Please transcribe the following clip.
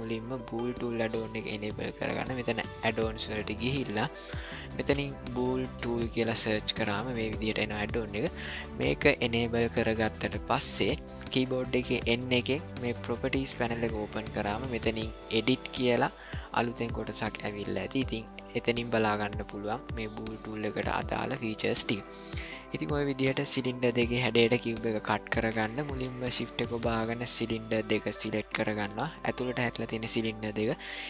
මුලින්ම Bool tool add-on එක enable කරගන්න. මෙතන add-ons වලට ගිහිල්ලා මෙතනින් Bool tool කියලා search කරාම මේ විදිහට එන add-on එක. මේක enable කරගත්තට පස්සේ keyboard එකේ N එකෙන් මේ properties panel එක open කරාම මෙතනින් edit කියලා අලුතෙන් කොටසක් ඇවිල්ලා ඇති. ඉතින් එතනින් බලා ගන්න පුළුවන් මේ Bool tool එකට අදාළ features ටික. ඉතින් ඔය විදිහට සිලින්ඩර් දෙකේ හැඩයට cube එක කට් කරගන්න මුලින්ම shift එක ඔබාගෙන සිලින්ඩර් දෙක select කරගන්නවා. ඇතුළට හැටලා තියෙන සිලින්ඩර් දෙක